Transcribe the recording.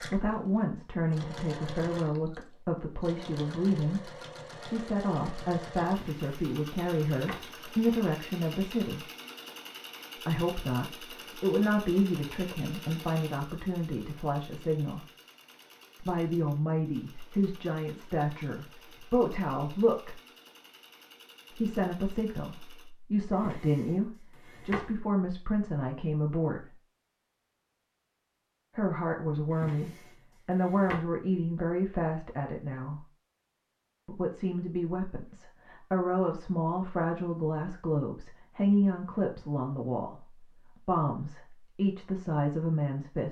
Without once turning to take a farewell look of the place she was leaving, she set off, as fast as her feet would carry her, in the direction of the city. I hoped not. It would not be easy to trick him and find an opportunity to flash a signal. By the Almighty, his giant stature! Brotow, look! He sent up a signal. You saw it, didn't you? Just before Miss Prince and I came aboard. Her heart was wormy, and the worms were eating very fast at it now. What seemed to be weapons, a row of small, fragile glass globes hanging on clips along the wall. Bombs, each the size of a man's fist.